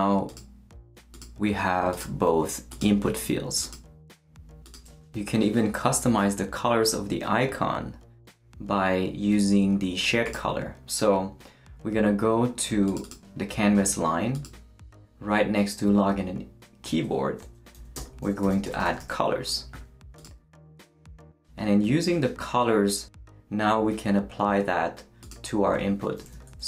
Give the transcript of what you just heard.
Now we have both input fields. You can even customize the colors of the icon by using the shared color. So we're gonna go to the canvas line right next to login and keyboard. We're going to add colors. And in using the colors, now we can apply that to our input.